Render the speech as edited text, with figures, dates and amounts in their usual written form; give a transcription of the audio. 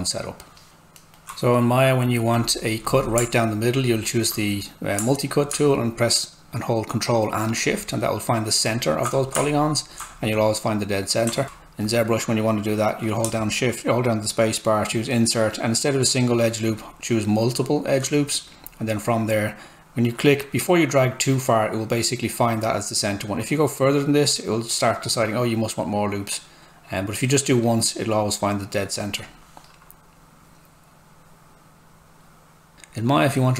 setup. So in Maya, when you want a cut right down the middle, you'll choose the multi-cut tool and press and hold Control and Shift, and that will find the center of those polygons, and you'll always find the dead center. In ZBrush, when you want to do that, you hold down Shift, hold down the space bar, choose Insert, and instead of a single edge loop, choose multiple edge loops, and then from there, when you click, before you drag too far, it will basically find that as the center one. If you go further than this, it will start deciding, oh, you must want more loops. But if you just do once, it'll always find the dead center. In Maya, if you want to